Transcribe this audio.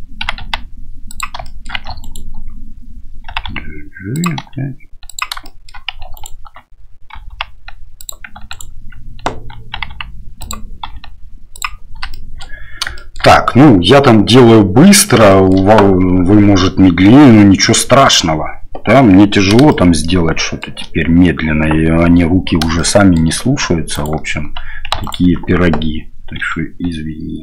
опять. Так, ну, я там делаю быстро, вы, может, медленнее, но ничего страшного. Да, мне тяжело там сделать что-то теперь медленно, и они руки уже сами не слушаются, в общем, такие пироги. Так что извини.